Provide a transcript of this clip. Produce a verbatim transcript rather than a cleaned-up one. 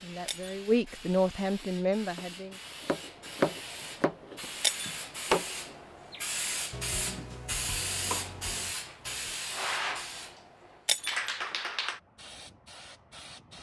And that very week, the Northampton member had been